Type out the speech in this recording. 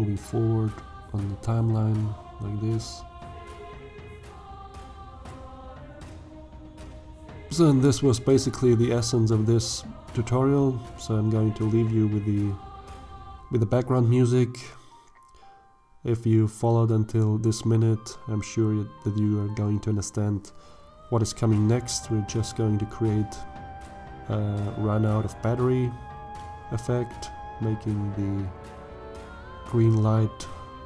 moving forward on the timeline like this. So and this was basically the essence of this tutorial, so I'm going to leave you with the background music. If you followed until this minute, I'm sure that you are going to understand what is coming next. We're just going to create a run out of battery effect, making the green light